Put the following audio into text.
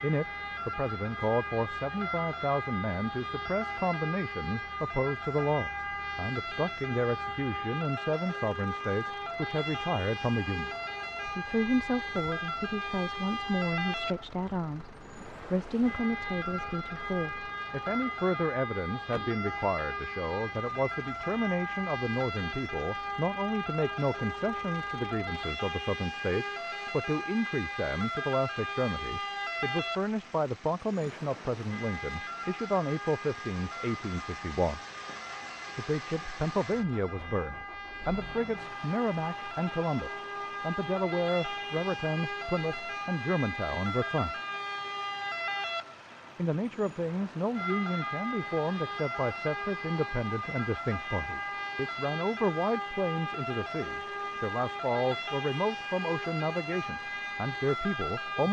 In it, the president called for 75,000 men to suppress combinations opposed to the laws and obstructing their execution in 7 sovereign states which had retired from the Union. He threw himself forward and hid his face once more in his stretched out arms, resting upon the table as heretofore. If any further evidence had been required to show that it was the determination of the northern people not only to make no concessions to the grievances of the southern states, but to increase them to the last extremity, it was furnished by the proclamation of President Lincoln, issued on April 15, 1861. The great ship Pennsylvania was burned, and the frigates Merrimac and Columbus, and the Delaware, Raritan, Plymouth, and Germantown were sunk. In the nature of things, no union can be formed except by separate, independent, and distinct parties. It ran over wide plains into the sea. Their last falls were remote from ocean navigation, and their people almost